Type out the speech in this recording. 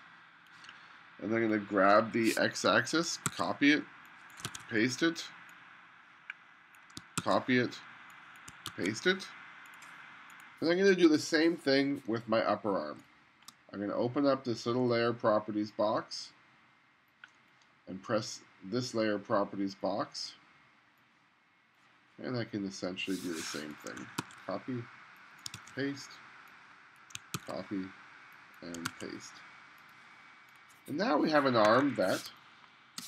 And I'm going to grab the x-axis, copy it, paste it, copy it, paste it. And I'm going to do the same thing with my upper arm. I'm going to open up this little layer properties box and press this layer properties box. And I can essentially do the same thing. Copy, paste, copy, and paste. And now we have an arm that